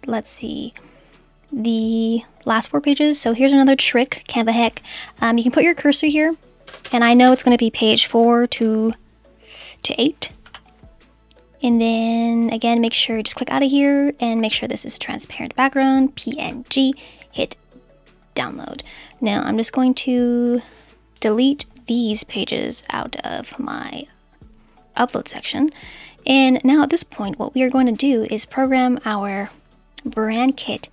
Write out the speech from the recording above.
let's see, the last 4 pages. So here's another trick, Canva hack. You can put your cursor here, and I know it's going to be page 4 to 8. And then again, make sure you just click out of here and make sure this is a transparent background, PNG, hit download. Now I'm just going to delete these pages out of my upload section. And now at this point, what we are going to do is program our brand kit